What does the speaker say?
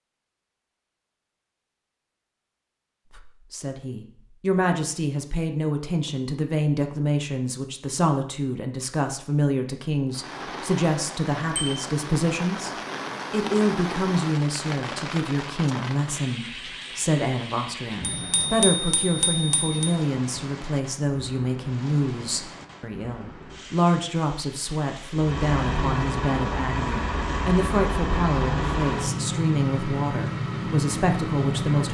said he. "Your Majesty has paid no attention to the vain declamations which the solitude and disgust familiar to kings suggest to the happiest dispositions? It ill becomes you, monsieur, to give your king a lesson," said Anne of Austria. "Better procure for him 40 millions to replace those you make him lose." Very ill. Large drops of sweat flowed down upon his bed of agony, and the frightful pallor of the face, streaming with water, was a spectacle which the most